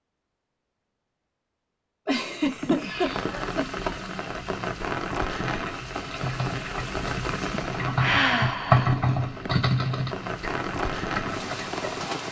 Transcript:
(no speech)